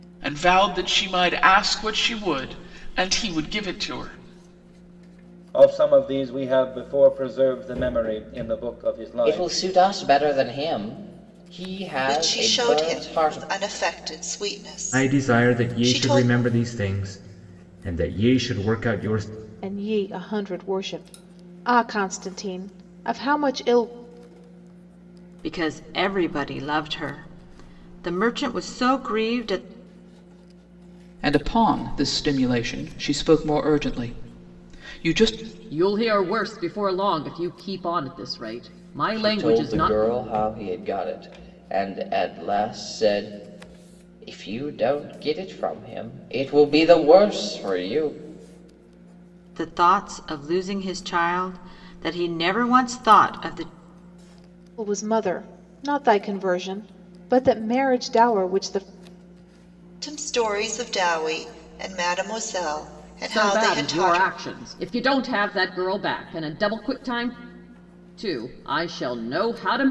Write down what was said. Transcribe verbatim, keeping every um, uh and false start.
and vowed that she might ask what she would, and he would give it to her. Of some of these we have before preserved the memory in the book of his life. It will suit us better than him. He has but she a showed him heart with unaffected sweetness. I desire that ye she should told... remember these things, and that ye should work out yours. And ye a hundred worship. Ah, Constantine, of how much ill... Because everybody loved her. The merchant was so grieved at... And upon this stimulation she spoke more urgently. You just... You'll hear worse before long if you keep on at this rate. My she language is not... She told the girl how he had got it, and at last said, if you don't get it from him, it will be the worse for you. The thoughts of losing his child, that he never once thought of the... It was mother, not thy conversion, but that marriage dower which the... Some stories of Dowie and Mademoiselle, and so how they had taught your actions. If you don't have that girl back, and a double quick time, too, I shall know how to...